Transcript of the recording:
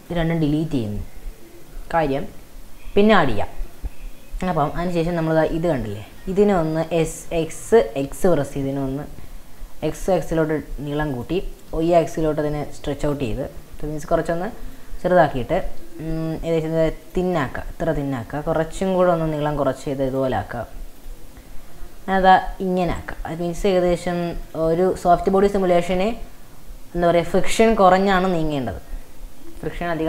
ഇത് രണ്ടും ഡിലീറ്റ് ചെയ്യുന്നു, കാര്യം പിന്നെ ആഡ് ചെയ്യാം. അപ്പം അതിനുശേഷം നമ്മൾ ഇത് കണ്ടില്ലേ, ഇതിനെ ഒന്ന് എക്സ് പ്രസ് ചെയ്ത് ഇതിനൊന്ന് എക്സിലോട്ട് നീളം കൂട്ടി Y ആക്സിലോട്ട് അതിനെ സ്ട്രെച്ച് ഔട്ട് ചെയ്ത് മീൻസ് കുറച്ചൊന്ന് ചെറുതാക്കിയിട്ട് ഏകദേശം തിന്നാക്കുക, ഇത്ര തിന്നാക്കുക, കുറച്ചും കൂടെ ഒന്ന് നീളം കുറച്ച് ചെയ്ത് ഇതുപോലെ ആക്കുക. അതാ ഇങ്ങനെ ആക്കുക. അത് മീൻസ് ഏകദേശം ഒരു സോഫ്റ്റ് ബോഡി സിമുലേഷന് എന്താ പറയുക, ഫ്രിക്ഷൻ കുറഞ്ഞാണ് നീങ്ങേണ്ടത്. ഫ്രിക്ഷൻ അധികം